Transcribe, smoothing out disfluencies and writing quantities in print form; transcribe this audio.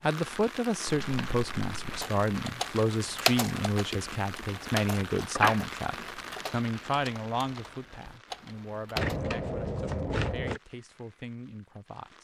At the foot of a certain postmaster's garden flows a stream in which his cat takes many a good salmon trap, coming trotting along the footpath, and wore about his neck what I took for a very tasteful thing in cravats.